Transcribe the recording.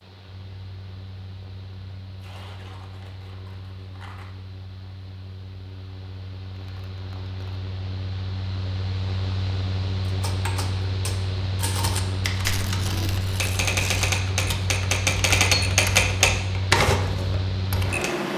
(no speech)